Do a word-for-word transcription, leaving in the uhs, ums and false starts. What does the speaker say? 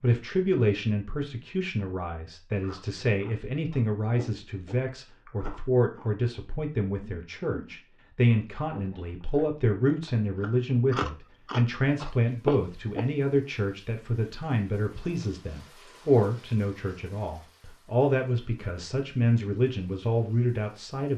But if tribulation and persecution arise, that is to say, if anything arises to vex or thwart or disappoint them with their church, they incontinently pull up their roots and their religion with it, and transplant both to any other church that for the time better pleases them, or to no church at all. All that was because such men's religion was all rooted outside of